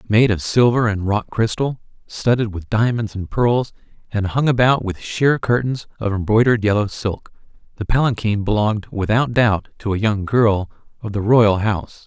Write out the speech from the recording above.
made of silver and rock crystal, studded with diamonds and pearls, and hung about with sheer curtains of embroidered yellow silk. The palanquin belonged without doubt to a young girl of the royal house.